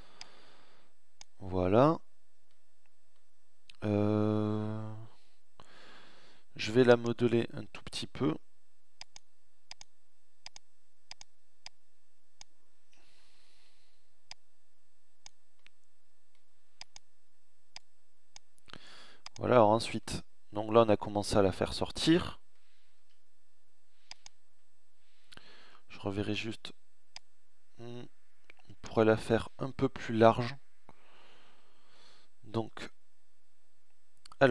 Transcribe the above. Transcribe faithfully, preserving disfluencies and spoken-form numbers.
Voilà. Euh, je vais la modeler un tout petit peu. Voilà, alors ensuite, donc là on a commencé à la faire sortir. Je reverrai juste, on pourrait la faire un peu plus large. Donc, elle